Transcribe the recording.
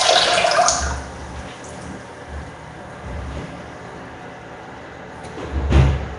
(no speech)